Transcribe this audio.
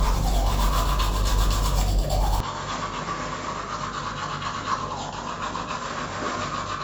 (no speech)